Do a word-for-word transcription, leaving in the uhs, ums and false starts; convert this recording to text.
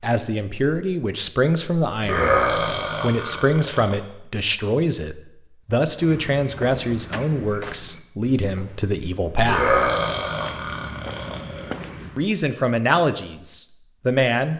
as the impurity which springs from the iron, when it springs from it, destroys it. Thus do a transgressor's own works lead him to the evil path. Reason from analogies. The man,